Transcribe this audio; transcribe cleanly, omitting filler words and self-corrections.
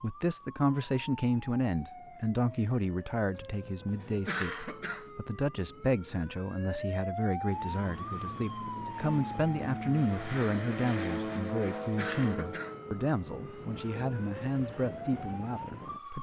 With this the conversation came to an end, and Don Quixote retired to take his midday sleep. But the Duchess begged Sancho, unless he had a very great desire to go to sleep, to come and spend the afternoon with her and her damsels in a very cool chamber. Her damsel, when she had him a hand's breadth deep in the lather,